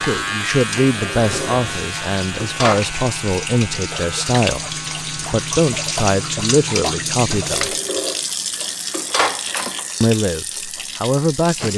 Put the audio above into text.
You should read the best authors and, as far as possible, imitate their style, but don't try to literally copy them. May live, however backward